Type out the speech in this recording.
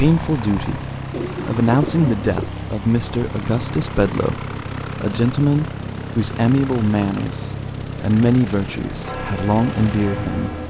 painful duty of announcing the death of Mr. Augustus Bedloe, a gentleman whose amiable manners and many virtues have long endeared him